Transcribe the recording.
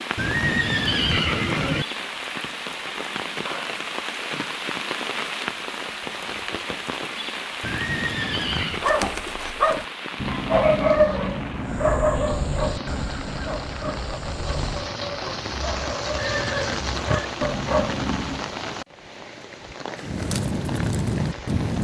(no speech)